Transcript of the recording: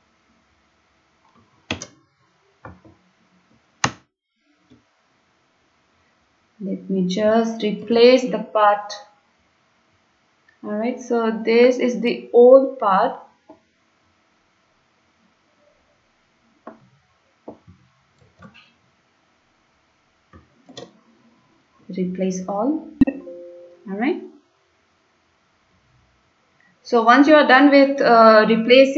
Let me just replace the part. Alright, so this is the old part. Replace all. Alright. So once you are done with replacing